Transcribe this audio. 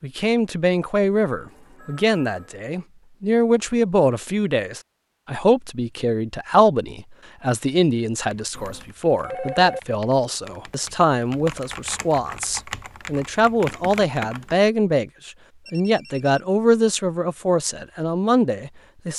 We came to Banquet River again that day, near which we abode a few days. I hoped to be carried to Albany, as the Indians had discoursed before, but that failed also. This time with us were squaws, and they traveled with all they had, bag and baggage, and yet they got over this river aforesaid, and on Monday they